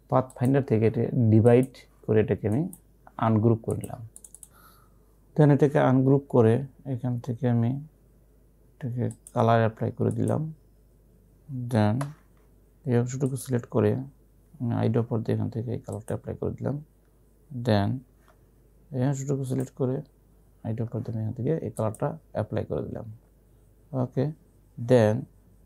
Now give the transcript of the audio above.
Pathfinder থেকে এটা divide করে এটাকে আমি আনগ্রুপ করলাম। দেন এটাকে আনগ্রুপ করে এখান থেকে আমি এটাকে কালার অ্যাপ্লাই করে দিলাম। দেন এই অংশটুকু সিলেক্ট করে আমি আইড্রপার দিয়ে এখান থেকে এই কালারটা অ্যাপ্লাই করে দিলাম। দেন এই অংশটুকু সিলেক্ট করে আইড্রপার দিয়ে এখান থেকে এই কালারটা অ্যাপ্লাই করে দিলাম। ওকে, দেন